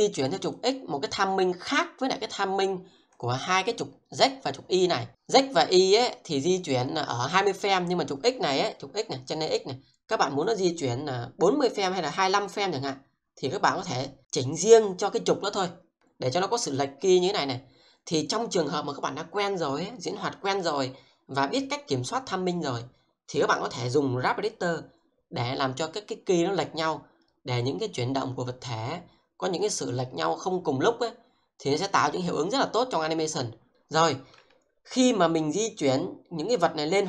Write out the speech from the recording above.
di chuyển theo trục x một cái timing khác với lại cái timing của hai cái trục z và trục y này. Z và y ấy thì di chuyển ở 20 frame, nhưng mà trục x này ấy, trục x này trên đây x này, các bạn muốn nó di chuyển 40 frame hay là 25 frame chẳng hạn, thì các bạn có thể chỉnh riêng cho cái trục đó thôi để cho nó có sự lệch key như thế này này. Thì trong trường hợp mà các bạn đã quen rồi ấy, diễn hoạt quen rồi và biết cách kiểm soát timing rồi, thì các bạn có thể dùng Graph Editor để làm cho các cái key nó lệch nhau, để những cái chuyển động của vật thể có những cái sự lệch nhau không cùng lúc ấy, thì nó sẽ tạo những hiệu ứng rất là tốt trong animation. Rồi, khi mà mình di chuyển những cái vật này lên